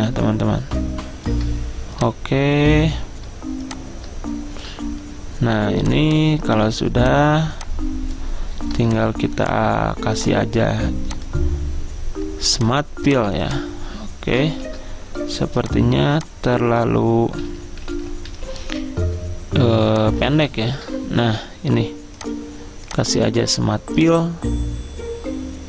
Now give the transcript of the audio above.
teman-teman. Oke. Nah, ini kalau sudah, tinggal kita kasih aja smart fill ya. Oke. Sepertinya terlalu pendek ya. Nah, ini kasih aja smart fill.